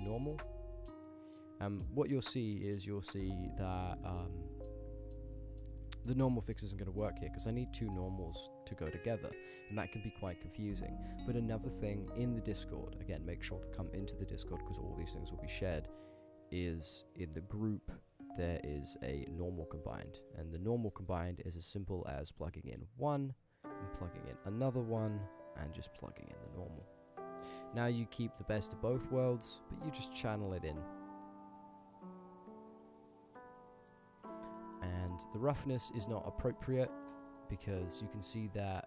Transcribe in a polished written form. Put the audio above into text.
normal. What you'll see that the normal fix isn't going to work here because I need two normals to go together, and that can be quite confusing. But another thing in the Discord, again, make sure to come into the Discord because all these things will be shared, is in the group there is a normal combined, and the normal combined is as simple as plugging in one and plugging in another one and just plugging in the normal. Now you keep the best of both worlds, but you just channel it in. And the roughness is not appropriate because you can see that